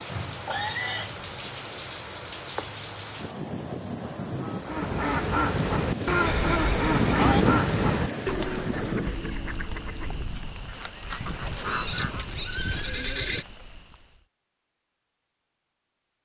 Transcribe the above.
(no speech)